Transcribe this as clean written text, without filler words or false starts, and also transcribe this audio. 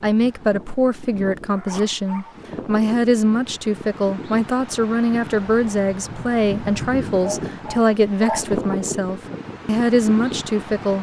I make but a poor figure at composition. My head is much too fickle. My thoughts are running after birds' eggs, play, and trifles, till I get vexed with myself. My head is much too fickle.